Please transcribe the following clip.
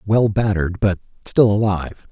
well battered but still alive.